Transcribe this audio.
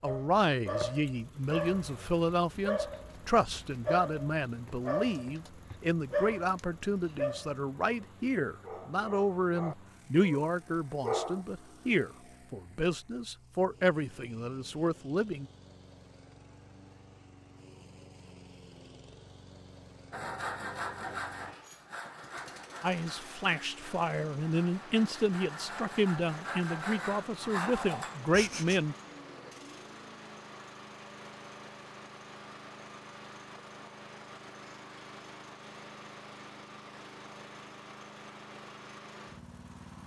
Arise, ye millions of Philadelphians, trust in God and man and believe in the great opportunities that are right here, not over in New York or Boston, but here, for business, for everything that is worth living. Eyes flashed fire, and in an instant he had struck him down, and the Greek officer with him, great men.